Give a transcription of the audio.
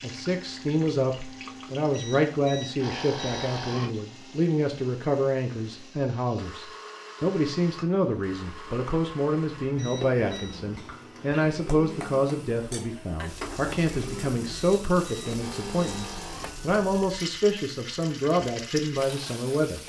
At 6, steam was up, and I was right glad to see the ship back out to windward, leaving us to recover anchors and hawsers. Nobody seems to know the reason, but a post-mortem is being held by Atkinson, and I suppose the cause of death will be found. Our camp is becoming so perfect in its appointments that I'm almost suspicious of some drawback hidden by the summer weather.